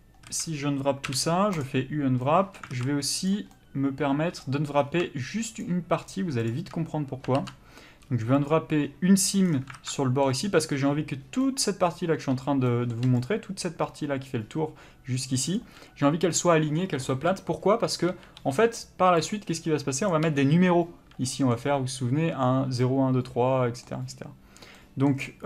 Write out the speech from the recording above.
Si je unwrap tout ça, je fais unwrap, je vais aussi me permettre d'unwrapper juste une partie, vous allez vite comprendre pourquoi. Donc je vais unwrapper une sim sur le bord ici, parce que j'ai envie que toute cette partie-là que je suis en train de vous montrer, toute cette partie-là qui fait le tour jusqu'ici, j'ai envie qu'elle soit alignée, qu'elle soit plate. Pourquoi? Parce que, en fait, par la suite, qu'est-ce qui va se passer? On va mettre des numéros. Ici, on va faire, vous vous souvenez, 1, 0, 1, 2, 3, etc. etc. Donc,